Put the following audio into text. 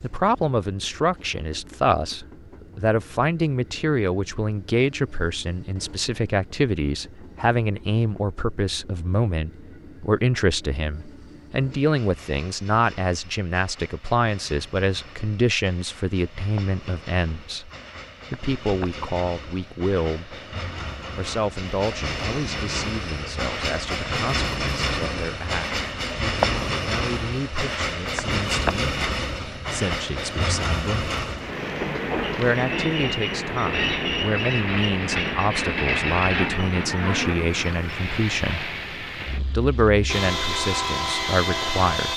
The problem of instruction is thus that of finding material which will engage a person in specific activities, having an aim or purpose of moment or interest to him, and dealing with things not as gymnastic appliances, but as conditions for the attainment of ends. The people we call weak-willed or self-indulgent always deceive themselves as to the consequences of their act. "A new picture, it seems to me," said Shakespeare soundly. Where an activity takes time, where many means and obstacles lie between its initiation and completion, deliberation and persistence are required.